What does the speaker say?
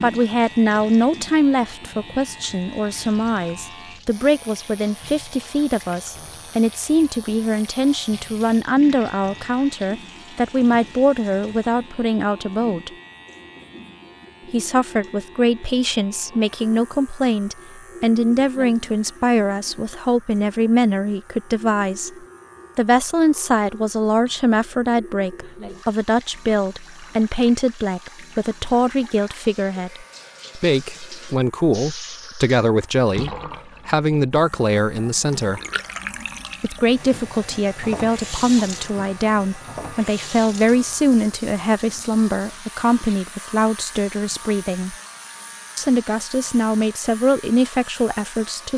But we had now no time left for question or surmise. The brig was within 50 feet of us, and it seemed to be her intention to run under our counter that we might board her without putting out a boat. He suffered with great patience, making no complaint, and endeavoring to inspire us with hope in every manner he could devise. The vessel inside was a large hermaphrodite brig of a Dutch build and painted black, with a tawdry gilt figurehead. Bake, when cool, together with jelly, having the dark layer in the center. With great difficulty I prevailed upon them to lie down, and they fell very soon into a heavy slumber, accompanied with loud stertorous breathing. St. Augustus now made several ineffectual efforts to